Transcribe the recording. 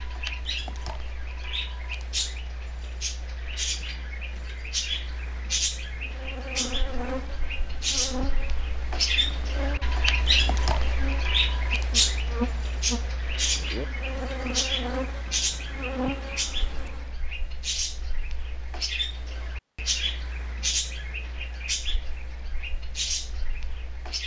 (no speech)